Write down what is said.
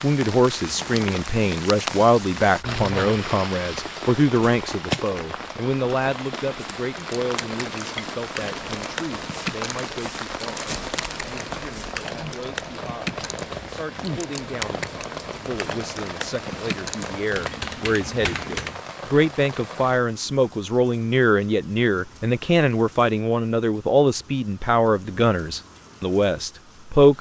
Wounded horses, screaming in pain, rushed wildly back upon their own comrades, or through the ranks of the foe. And when the lad looked up at the great coils and ridges, he felt that, in truth, they might go too far. The adherents of the lad rose too high. The sergeant pulled him down in time, a bullet whistling a second later through the air where his head had been. A great bank of fire and smoke was rolling nearer and yet nearer, and the cannon were fighting one another with all the speed and power of the gunners in the west. Polk,